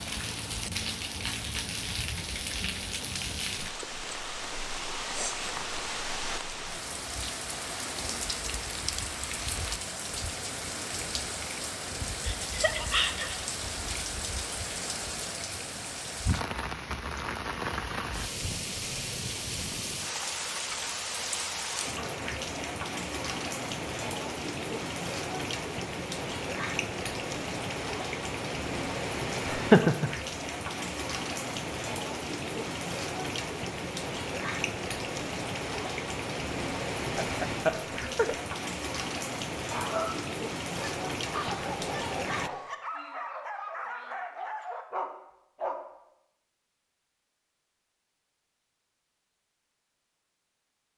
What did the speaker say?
(no speech)